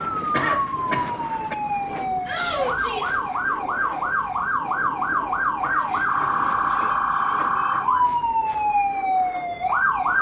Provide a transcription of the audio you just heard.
(no speech)